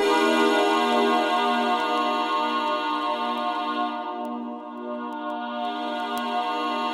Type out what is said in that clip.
(no speech)